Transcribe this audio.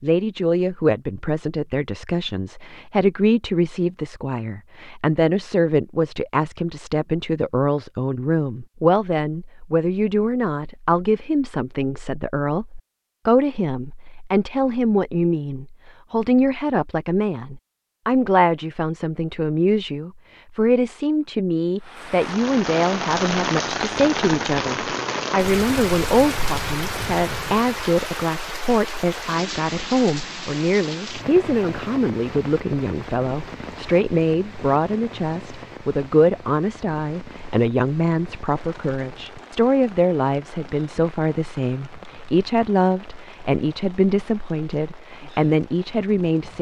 Lady Julia, who had been present at their discussions, had agreed to receive the squire, and then a servant was to ask him to step into the Earl's own room. "Well then, whether you do or not, I'll give him something," said the Earl. "Go to him, and tell him what you mean, holding your head up like a man. I'm glad you found something to amuse you, for it has seemed to me that you and Dale haven't had much to say to each other. I remember when old Hawkins had as good a glass of port as I've got at home, or nearly. He's an uncommonly good-looking young fellow, straight-made, broad in the chest, with a good, honest eye, and a young man's proper courage. The story of their lives had been so far the same. Each had loved, and each had been disappointed, and then each had remained